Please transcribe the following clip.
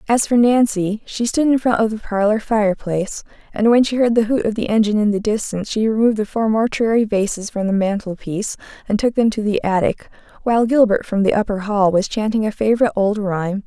As for Nancy, she stood in front of the parlor fireplace, and when she heard the hoot of the engine in the distance, she removed the 4 mortuary vases from the mantelpiece and took them to the attic, while Gilbert from the upper hall was chanting a favorite old rhyme,